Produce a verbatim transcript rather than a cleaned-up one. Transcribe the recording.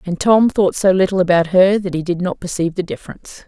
and Tom thought so little about her that he did not perceive the difference.